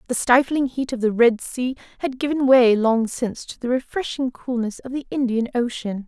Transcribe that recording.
The stifling heat of the Red Sea had given way long since to the refreshing coolness of the Indian Ocean.